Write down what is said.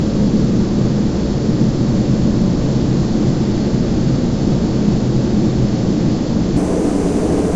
(no speech)